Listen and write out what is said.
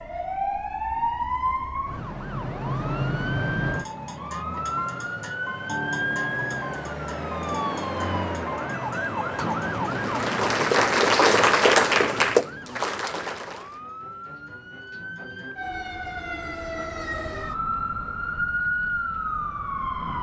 (no speech)